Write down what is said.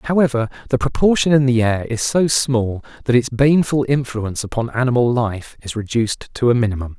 However, the proportion in the air is so small that its baneful influence upon animal life is reduced to a minimum.